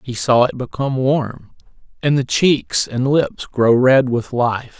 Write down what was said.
He saw it become warm, and the cheeks and lips grow red with life.